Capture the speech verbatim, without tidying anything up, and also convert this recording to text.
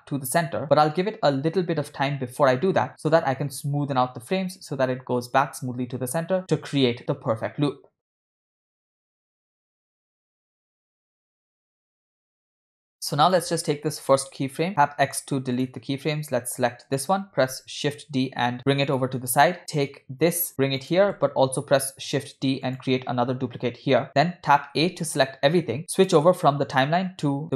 to the center, but I'll give it a little bit of time before I do that so that I can smoothen out the frames so that it goes back smoothly to the center to create the perfect loop. So now let's just take this first keyframe, tap X to delete the keyframes. Let's select this one, press Shift D and bring it over to the side. Take this, bring it here, but also press Shift D and create another duplicate here. Then tap A to select everything. Switch over from the timeline to the